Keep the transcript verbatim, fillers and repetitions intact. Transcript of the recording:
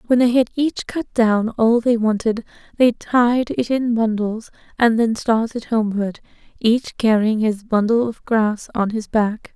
When they had each cut down all they wanted, they tied it in bundles and then started homeward, each carrying his bundle of grass on his back.